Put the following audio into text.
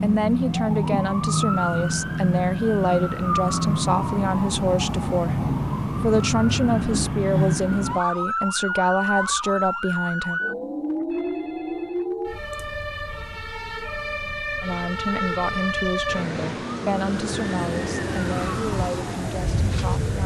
And then he turned again unto Sir Melias, and there he alighted and dressed him softly on his horse to fore him. For the truncheon of his spear was in his body, and Sir Galahad stirred up behind him, and armed him and brought him to his chamber. Then unto Sir Melias, and there he alighted and dressed him softly